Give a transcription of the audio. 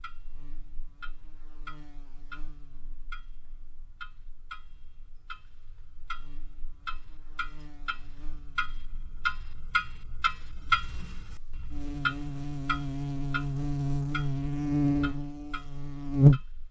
(no speech)